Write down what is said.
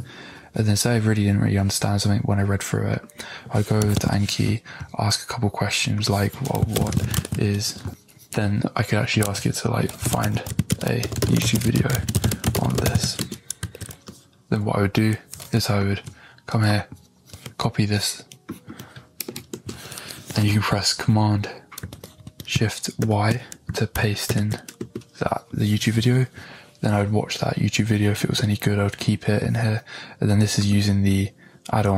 And then say I really didn't understand something when I read through it, I'd go over to Anki, ask a couple questions like, well, what is, then I could actually ask it to like find a YouTube video on this. Then what I would do is I would come here, copy this, and you can press Command Shift Y to paste in the YouTube video. Then I would watch that YouTube video. If it was any good, I would keep it in here. And then this is using the add-on